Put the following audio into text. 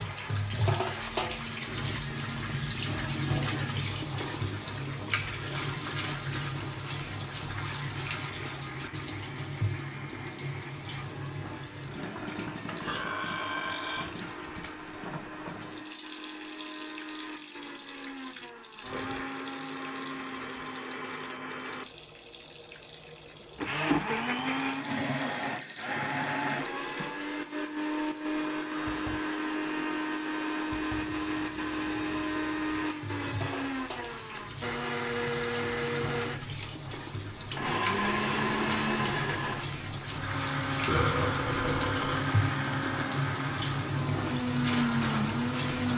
(no speech)